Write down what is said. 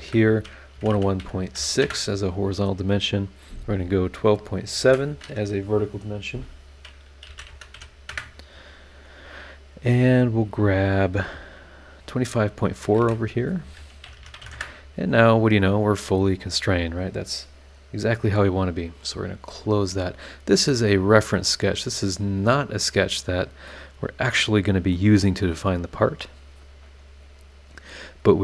Here 101.6 as a horizontal dimension. We're going to go 12.7 as a vertical dimension. And we'll grab 25.4 over here. And now, what do you know, we're fully constrained, right? That's exactly how we want to be. So we're going to close that. This is a reference sketch. This is not a sketch that we're actually going to be using to define the part.